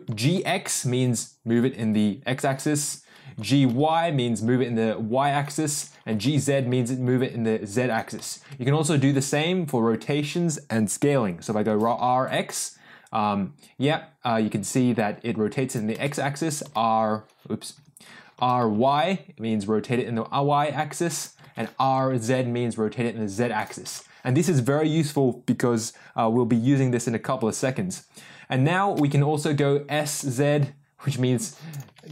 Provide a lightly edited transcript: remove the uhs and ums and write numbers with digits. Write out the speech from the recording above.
GX means move it in the x-axis, GY means move it in the y-axis, and GZ means move it in the z-axis. You can also do the same for rotations and scaling. So if I go RX, you can see that it rotates in the x-axis. RY means rotate it in the y-axis, and RZ means rotate it in the z-axis. And this is very useful because we'll be using this in a couple of seconds. And now we can also go SZ, which means